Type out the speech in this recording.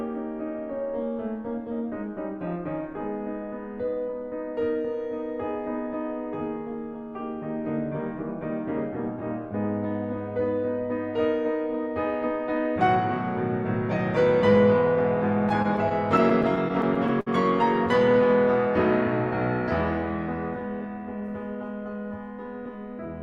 (no speech)